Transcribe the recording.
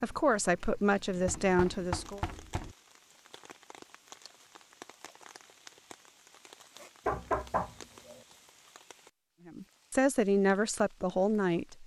Of course, I put much of this down to the school. Says that he never slept the whole night,